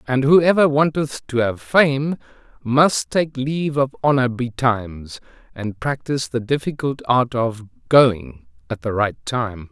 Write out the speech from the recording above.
And whoever wanteth to have fame must take leave of honour betimes, and practise the difficult art of going at the right time.